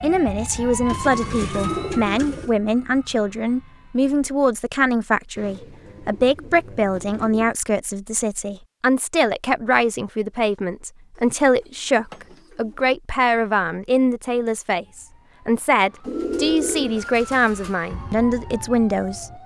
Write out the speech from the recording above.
In a minute, he was in a flood of people, men, women, and children, moving towards the canning factory, a big brick building on the outskirts of the city. And still it kept rising through the pavement, until it shook a great pair of arms in the tailor's face, and said, "Do you see these great arms of mine?" And under its windows,